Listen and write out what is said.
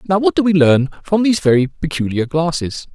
Now what do we learn from these very peculiar glasses?